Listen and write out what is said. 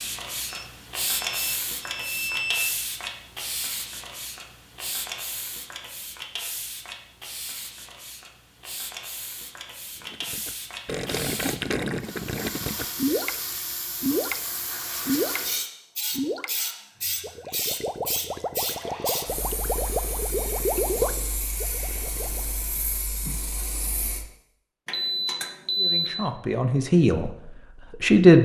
Sharpie on his heel. She did